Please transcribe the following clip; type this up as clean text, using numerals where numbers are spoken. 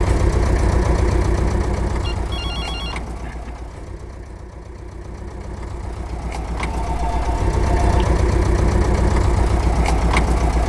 (no speech)